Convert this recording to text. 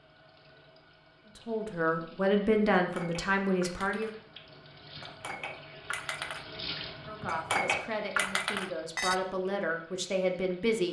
told her what had been done from the time when his party broke off. His credit and the Fingos brought up a letter which they had been busy